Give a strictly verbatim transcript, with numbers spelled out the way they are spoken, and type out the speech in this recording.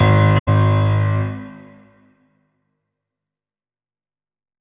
(no speech)